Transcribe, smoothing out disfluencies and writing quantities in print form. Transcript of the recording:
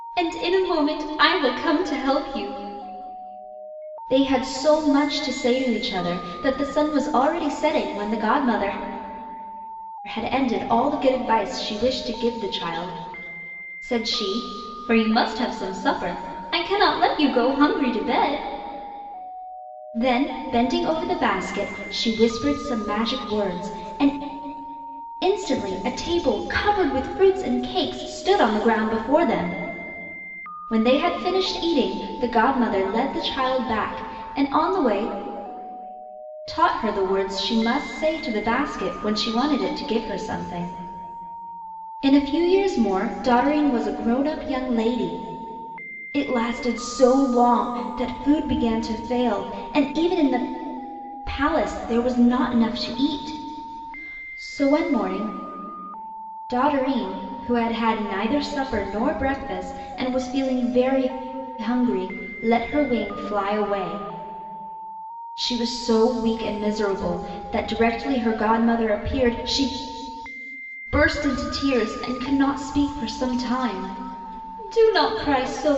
and in a moment I will come to help you." They had so much to say to each other that the sun was already setting when the godmother had ended all the good advice she wished to give the child. Said she, "For you must have some supper. I cannot let you go hungry to bed." Then, bending over the basket, she whispered some magic words, and instantly a table covered with fruits and cakes stood on the ground before them. When they had finished eating, the godmother led the child back, and on the way taught her the words she must say to the basket when she wanted it to give her something. In a few years more, Dotterine was a grown-up young lady. It lasted so long that food began to fail, and even in the palace there was not enough to eat. So one morning, Dotterine, who had had neither supper nor breakfast and was feeling very hungry, let her wing fly away. She was so weak and miserable that directly her godmother appeared, she burst into tears and could not speak for some time. "Do not cry so,"